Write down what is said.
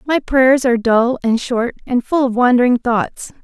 My prayers are dull and short and full of wandering thoughts.